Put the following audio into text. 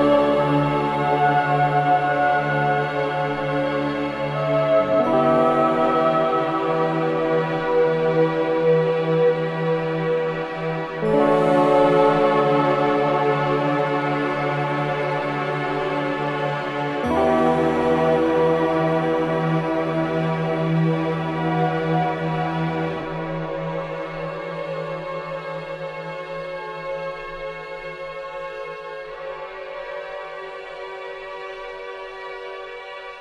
(no speech)